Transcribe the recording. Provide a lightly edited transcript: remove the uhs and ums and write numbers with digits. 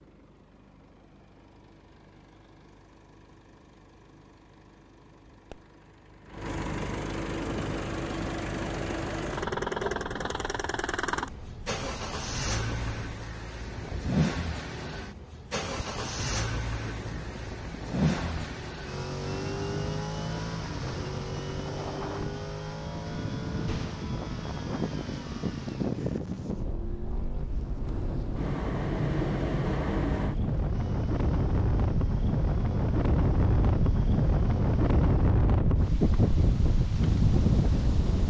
(no speech)